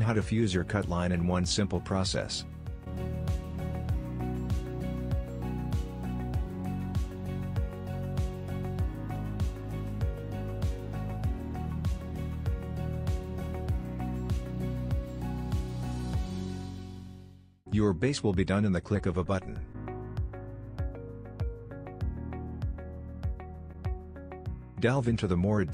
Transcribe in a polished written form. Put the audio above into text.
How to fuse your cut line in one simple process. Your base will be done in the click of a button. Delve into the more advanced